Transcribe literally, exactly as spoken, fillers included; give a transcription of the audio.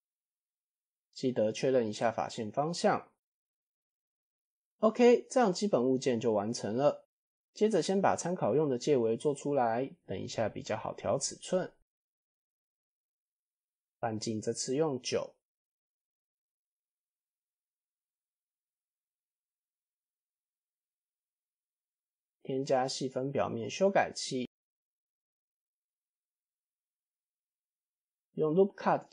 记得确认一下发线方向。OK， 这样基本物件就完成了。接着先把参考用的界围做出来，等一下比较好调尺寸。半径这次用九。添加细分表面修改器，用 Loop Cut